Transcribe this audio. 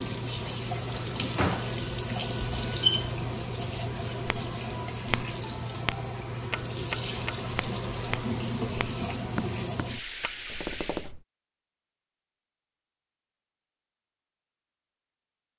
(no speech)